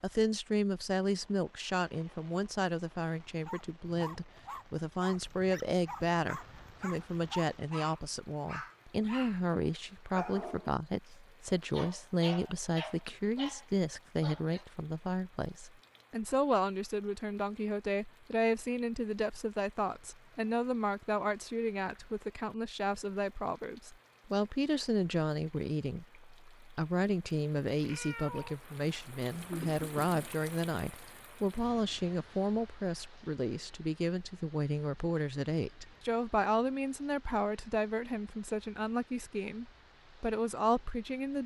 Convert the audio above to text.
A thin stream of Sally's milk shot in from one side of the firing chamber to blend with a fine spray of egg batter coming from a jet in the opposite wall. In her hurry, she probably forgot it, said Joyce, laying it beside the curious disc they had raked from the fireplace. And so well understood, returned Don Quixote, that I have seen into the depths of thy thoughts, and know the mark thou art shooting at with the countless shafts of thy proverbs. While Peterson and Johnny were eating, a writing team of AEC Public Information men who had arrived during the night were polishing a formal press release to be given to the waiting reporters at 8. Strove by all the means in their power to divert him from such an unlucky scheme, but it was all preaching in the